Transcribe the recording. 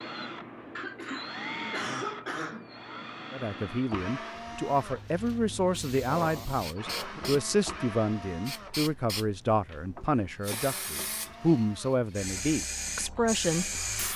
Attack of helium to offer every resource of the Allied powers to assist Yuvan Din to recover his daughter and punish her abductors, whomsoever they may be. Expression.